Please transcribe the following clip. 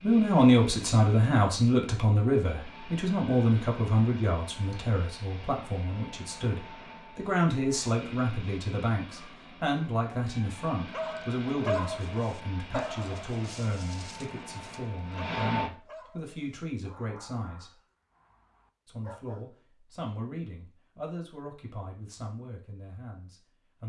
We were now on the opposite side of the house and looked upon the river, which was not more than a couple of 100 yards from the terrace or platform on which it stood. The ground here sloped rapidly to the banks, and, like that in the front, was a wilderness with rock and patches of tall fern and thickets of thorn and bramble, with a few trees of great size. On the floor, some were reading, others were occupied with some work in their hands,